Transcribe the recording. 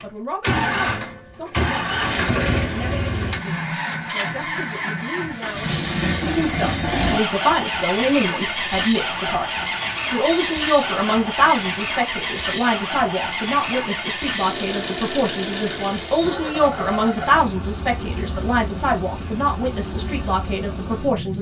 Something wrong? Something wrong. Never interested. So desperate that the green round himself, who was the finest bowler in England, had missed the target. The oldest New Yorker among the thousands of spectators that lined the sidewalks had not witnessed a street blockade of the proportions of this one. Oldest New Yorker among the thousands of spectators that lined the sidewalks had not witnessed a street blockade of the proportions